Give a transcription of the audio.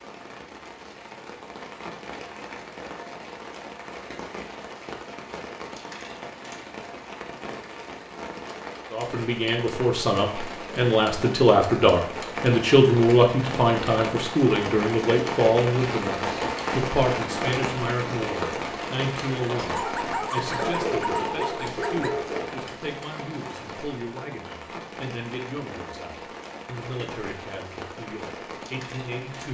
Often began before sunup and lasted till after dark, and the children were lucky to find time for schooling during the late fall and winter months. Took part in the Spanish-American War, 1901. I suggested that the best thing to do was to take my mules and pull your wagon out, and then get your mules out. In the military academy of New York, 1882.